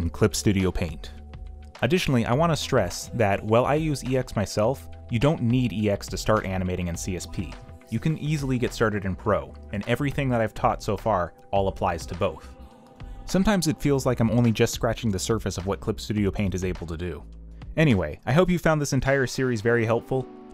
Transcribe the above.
in Clip Studio Paint. Additionally, I want to stress that while I use EX myself, you don't need EX to start animating in CSP. You can easily get started in Pro, and everything that I've taught so far all applies to both. Sometimes it feels like I'm only just scratching the surface of what Clip Studio Paint is able to do. Anyway, I hope you found this entire series very helpful.